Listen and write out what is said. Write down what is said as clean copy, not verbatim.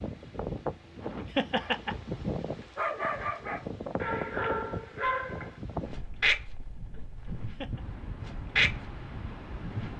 (no speech)